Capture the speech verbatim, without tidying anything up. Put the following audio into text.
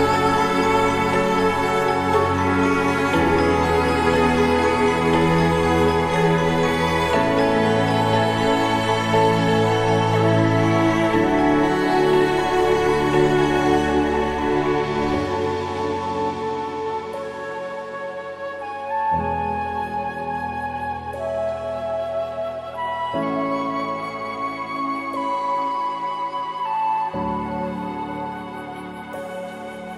(no speech)